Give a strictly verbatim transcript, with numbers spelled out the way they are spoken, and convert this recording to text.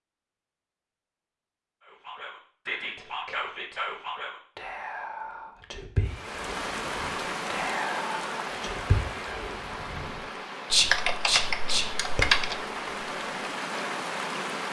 Dare to be. Dare to be.